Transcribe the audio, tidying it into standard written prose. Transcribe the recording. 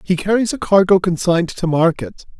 He carries a cargo consigned to market.